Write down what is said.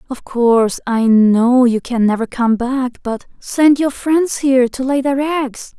Of course, I know you can never come back, but send your friends here to lay their eggs.